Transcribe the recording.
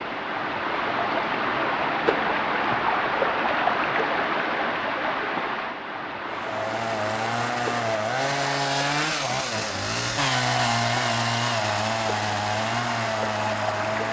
(no speech)